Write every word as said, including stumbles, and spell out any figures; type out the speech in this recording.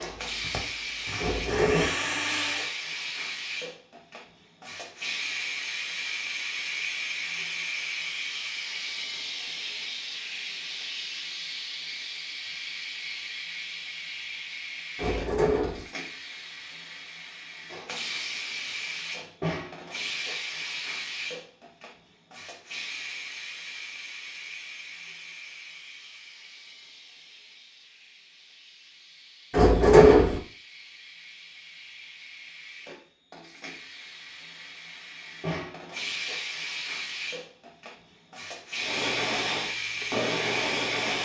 (no speech)